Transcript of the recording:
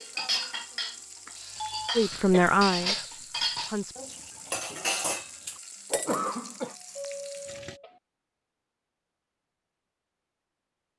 Sleep from their eyes.